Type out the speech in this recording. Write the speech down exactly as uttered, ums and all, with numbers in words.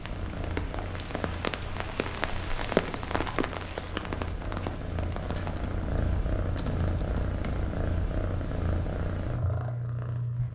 (no speech)